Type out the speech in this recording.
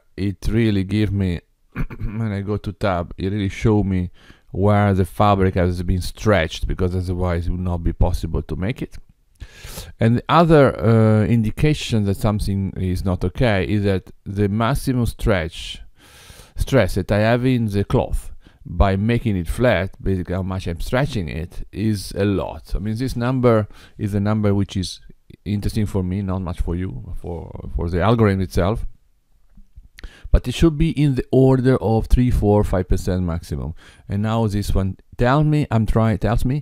it really give me, when I go to tab, it really show me where the fabric has been stretched, because otherwise it would not be possible to make it. And the other indication that something is not okay is that the maximum stress that I have in the cloth by making it flat, basically how much I'm stretching it, is a lot. I mean, this number is a number which is interesting for me, not much for you, for the algorithm itself. But it should be in the order of 3, 4, 5% maximum. And now this one tells me